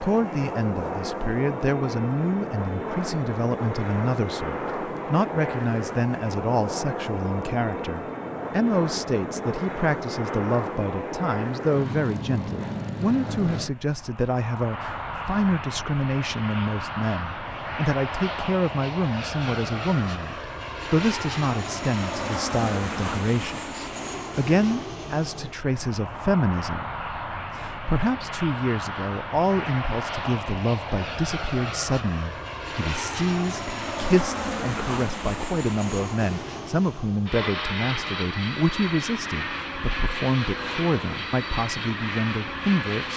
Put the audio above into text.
Toward the end of this period there was a new and increasing development of another sort, not recognized then as at all sexual in character. M.O. states that he practices the love bite at times, though very gently. One or two have suggested that I have a finer discrimination than most men, and that I take care of my room somewhat as a woman might, though this does not extend to the style of decorations. Again, as to traces of feminism. Perhaps 2 years ago all impulse to give the love bite disappeared suddenly. He was seized, kissed, and caressed by quite a number of men, some of whom endeavored to masturbate him, which he resisted, but performed it for them, might possibly be rendered inverts